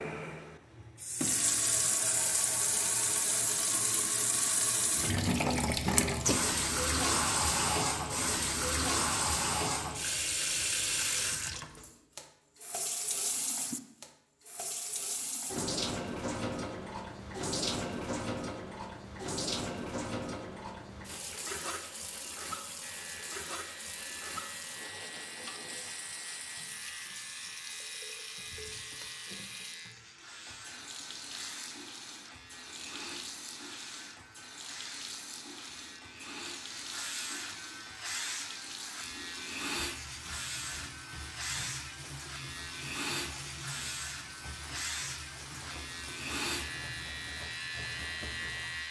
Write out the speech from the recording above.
(no speech)